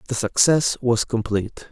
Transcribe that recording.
The success was complete.